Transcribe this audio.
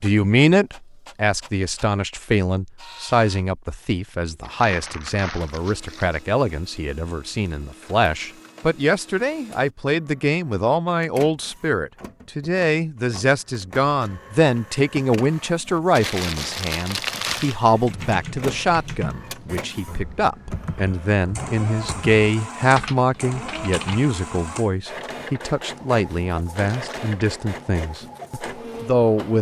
"Do you mean it?" asked the astonished Phelan, sizing up the thief as the highest example of aristocratic elegance he had ever seen in the flesh. "But yesterday I played the game with all my old spirit. Today the zest is gone." Then, taking a Winchester rifle in his hand, he hobbled back to the shotgun, which he picked up. And then, in his gay, half-mocking, yet musical voice, he touched lightly on vast and distant things, though with